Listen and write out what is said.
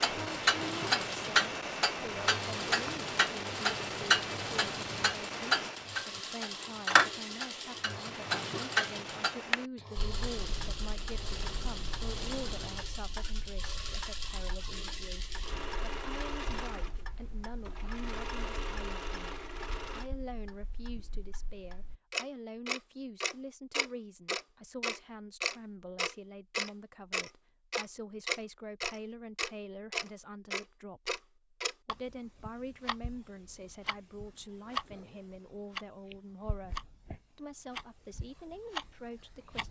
refused to despair. I alone refused to listen to reason. I saw his hands tremble as he laid them on the coverlet. I saw his face grow paler and paler, and his underlip drop. The dead and buried remembrances had I brought to life in him in all their olden horror. I locked myself up this evening and approached the question